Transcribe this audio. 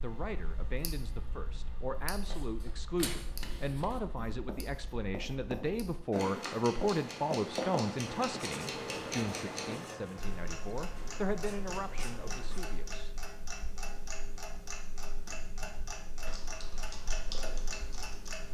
The writer abandons the first, or absolute exclusion, and modifies it with the explanation that the day before a reported fall of stones in Tuscany, June 16, 1794, there had been an eruption of Vesuvius.